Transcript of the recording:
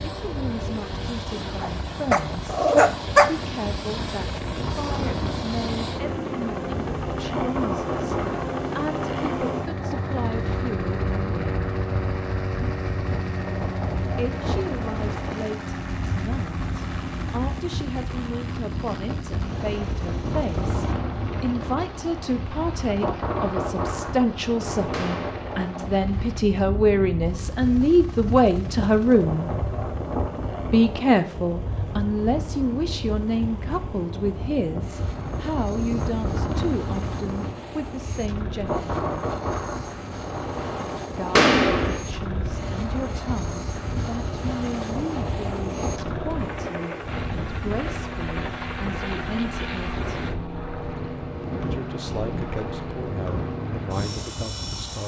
If your room is not heated by a furnace, be careful that a fire is made every morning to wash your noses, and to keep a good supply of fuel in the room. If she arrives late at night, after she has removed her bonnet and bathed her face, invite her to partake of a substantial supper, and then pity her weariness and lead the way to her room. Be careful, unless you wish your name coupled with his, how you dance too often with the same gentleman. Guard your actions and your tongue, that you may leave the room as quietly and gracefully as you enter it. What's your dislike against poor Harry, in the mind of Augustus Scott?